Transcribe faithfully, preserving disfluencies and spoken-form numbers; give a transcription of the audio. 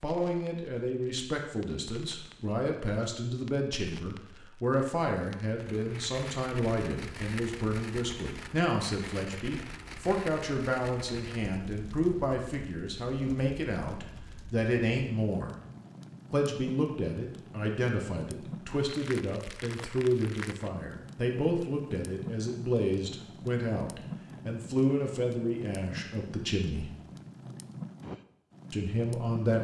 Following it at a respectful distance, Riot passed into the bedchamber, where a fire had been some time lighted and was burning briskly. "Now," said Fletchby, "fork out your balancing hand and prove by figures how you make it out that it ain't more." Fletchby looked at it, identified it, twisted it up, and threw it into the fire. They both looked at it as it blazed, went out, and flew in a feathery ash up the chimney. To him on that